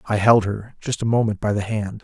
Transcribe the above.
I held her just a moment by the hand.